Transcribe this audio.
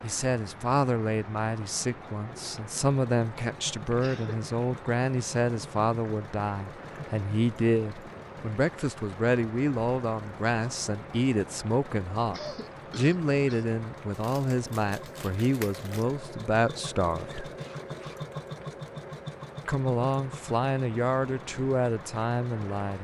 He said his father laid mighty sick once, and some of them catched a bird, and his old granny said his father would die, and he did. When breakfast was ready, we lolled on the grass and eat it smoking hot. Jim laid it in with all his might, for he was most about starved. Come along, flying a yard or two at a time and lighting.